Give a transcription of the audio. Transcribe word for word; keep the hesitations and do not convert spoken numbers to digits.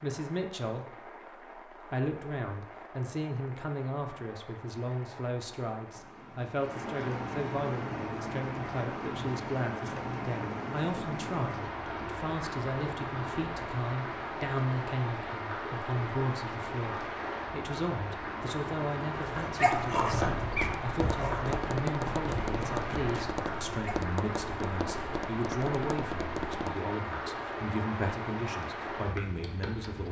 Missus Mitchell? I looked round, and seeing him coming after us with his long, slow strides, I fell to struggling so violently with strength of hope that she was glad to set me down. I often tried, but fast as I lifted my feet to climb, down they came again upon the boards of the floor. It was odd that although I never fancied it of the sun, I thought I could make the moon follow me as I pleased. Strength in the midst of the mass, we were drawn away from the mass by the oligarchs and given better conditions by being made members of the